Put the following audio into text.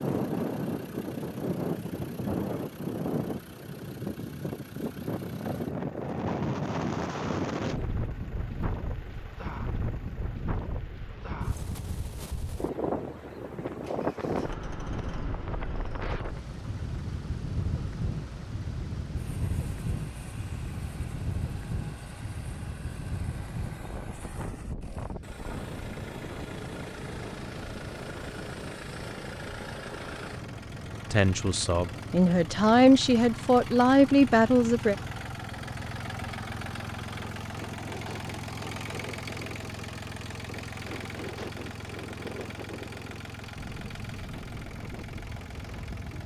Tench will sob. In her time she had fought lively battles of